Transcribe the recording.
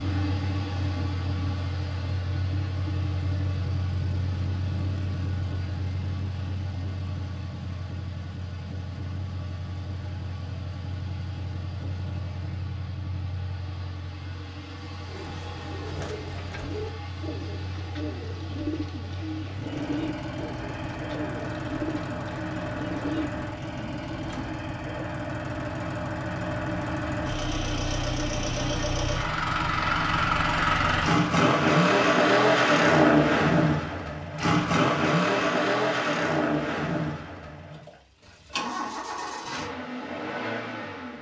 (no speech)